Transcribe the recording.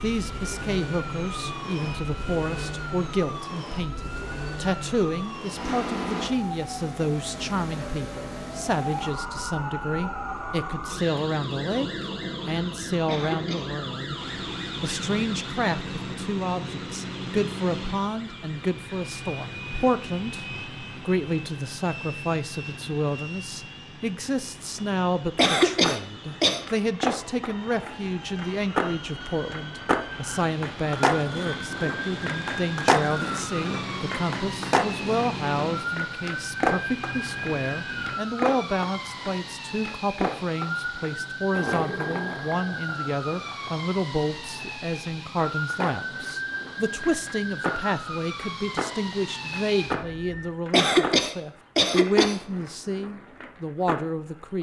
These Biscay hookers, even to the poorest, were gilt and painted. Tattooing is part of the genius of those charming people, savages to some degree. It could sail around the lake, and sail around the world. A strange craft with two objects, good for a pond and good for a storm. Portland, greatly to the sacrifice of its wilderness, exists now but for trade. They had just taken refuge in the anchorage of Portland, a sign of bad weather expected and danger out at sea. The compass was well housed in a case perfectly square and well balanced by its two copper frames placed horizontally, one in the other, on little bolts as in Cardan's lamps. The twisting of the pathway could be distinguished vaguely in the relief of the cliff. The wind from the sea, the water of the creek,